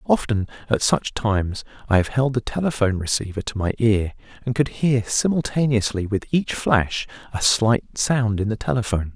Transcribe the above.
Often, at such times, I have held the telephone receiver to my ear and could hear simultaneously with each flash a slight sound in the telephone.